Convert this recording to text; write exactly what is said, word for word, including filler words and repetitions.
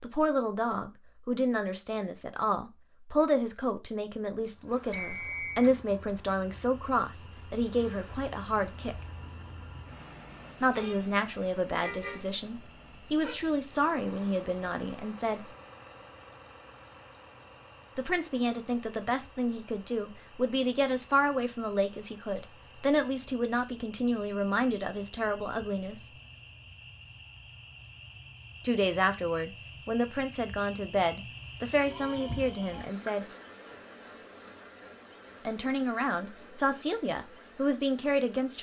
The poor little dog, who didn't understand this at all, pulled at his coat to make him at least look at her, and this made Prince Darling so cross that he gave her quite a hard kick. Not that he was naturally of a bad disposition. He was truly sorry when he had been naughty, and said, The prince began to think that the best thing he could do would be to get as far away from the lake as he could. Then at least he would not be continually reminded of his terrible ugliness. Two days afterward, when the prince had gone to bed, the fairy suddenly appeared to him and said, and turning around, saw Celia, who was being carried against